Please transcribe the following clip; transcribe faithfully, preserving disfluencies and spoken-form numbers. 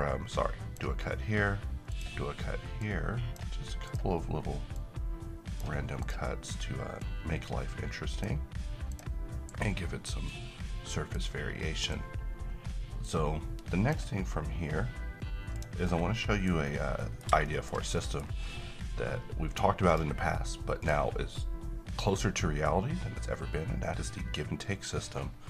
Um, sorry, do a cut here, do a cut here, just a couple of little random cuts to uh, make life interesting and give it some surface variation. So the next thing from here is I want to show you a uh, idea for a system that we've talked about in the past, but now is closer to reality than it's ever been, and that is the give and take system